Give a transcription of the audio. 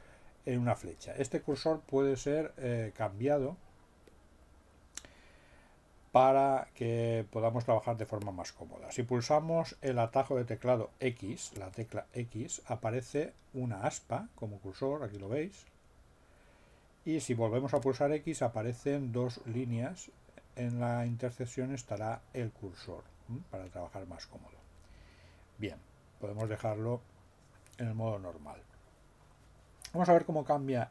en una flecha. Este cursor puede ser cambiado para que podamos trabajar de forma más cómoda. Si pulsamos el atajo de teclado X, la tecla X, aparece una aspa como cursor, aquí lo veis, y si volvemos a pulsar X aparecen dos líneas, en la intersección estará el cursor, para trabajar más cómodo. Bien, podemos dejarlo en el modo normal. Vamos a ver cómo cambia